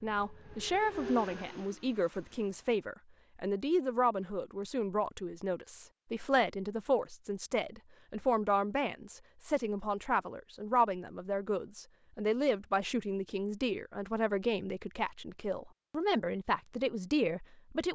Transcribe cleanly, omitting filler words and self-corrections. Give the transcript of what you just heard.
Now the Sheriff of Nottingham was eager for the King's favour, and the deeds of Robin Hood were soon brought to his notice. They fled into the forests instead, and formed armed bands, setting upon travellers and robbing them of their goods, and they lived by shooting the King's deer and whatever game they could catch and kill. Remember, in fact, that it was deer, but it